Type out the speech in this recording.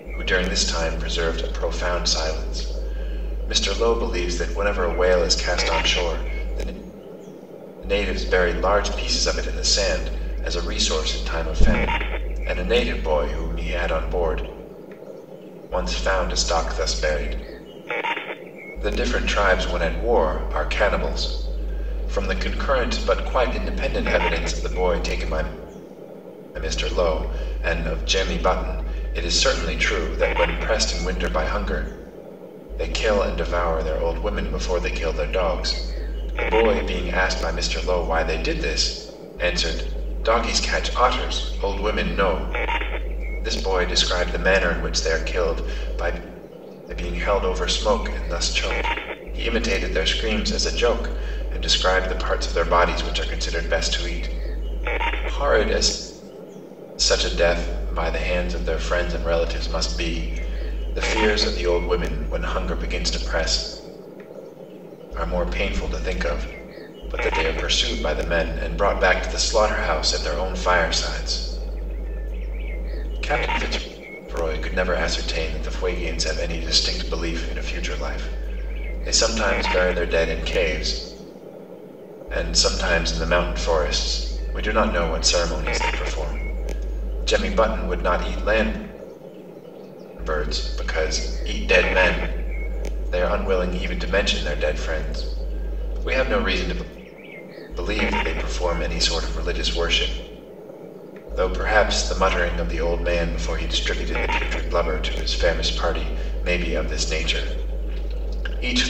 who during this time preserved a profound silence. Mr. Lowe believes that whenever a whale is cast on shore, the natives bury large pieces of it in the sand as a resource in time of famine, and a native boy whom he had on board once found a stock thus buried. The different tribes when at war are cannibals. From the concurrent but quite independent evidence of the boy taken by Mr. Lowe and of Jemmy Button, it is certainly true that when pressed in winter by hunger, they kill and devour their old women before they kill their dogs. The boy, being asked by Mr. Lowe why they did this, answered, "Doggies catch otters, old women no." This boy described the manner in which they are killed by being held over smoke and thus choked. He imitated their screams as a joke and described the parts of their bodies which are considered best to eat. Horrid as such a death by the hands of their friends and relatives must be, the fears of the old women when hunger begins to press are more painful to think of, but that they are pursued by the men and brought back to the slaughterhouse at their own firesides. Captain Fitzroy could never ascertain that the Fuegians have any distinct belief in a future life. They sometimes bury their dead in caves, and sometimes in the mountain forests. We do not know what ceremonies they perform. Jemmy Button would not eat land birds, because eat dead men. They are unwilling even to mention their dead friends. We have no reason to believe that they perform any sort of religious worship, though perhaps the muttering of the old man before he distributed the putrid blubber to his famished party may be of this nature. Each